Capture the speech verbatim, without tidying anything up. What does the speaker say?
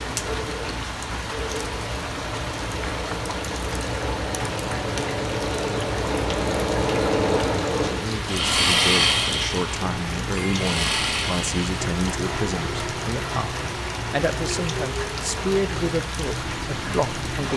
Time early morning, while Caesar tending to the prisoners in the park, and at the same time speared with a hook a cloth and